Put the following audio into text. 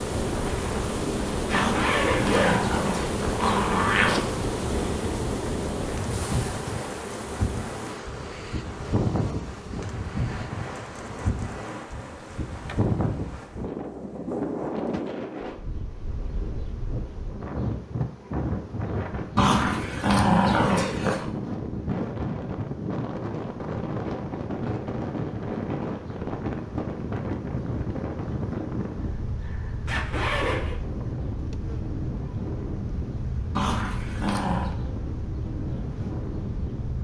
(no speech)